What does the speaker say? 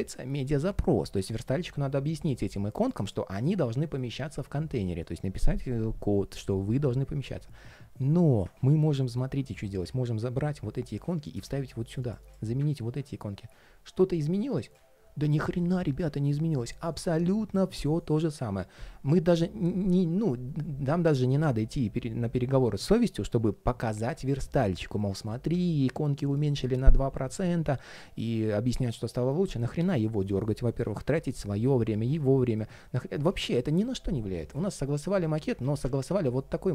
медиазапрос. То есть верстальщику надо объяснить этим иконкам, что они должны помещаться в контейнере. То есть написать код, что вы должны помещаться. Но мы можем, смотрите, что делать. Можем забрать вот эти иконки и вставить вот сюда. Заменить вот эти иконки. Что-то изменилось? Да ни хрена, ребята, не изменилось. Абсолютно все то же самое. Мы даже нам даже не надо идти на переговоры с совестью, чтобы показать верстальщику, мол, смотри, иконки уменьшили на 2% и объяснять, что стало лучше. Нахрена его дергать, во-первых, тратить свое время, его время. Вообще это ни на что не влияет. У нас согласовали макет, но согласовали вот такой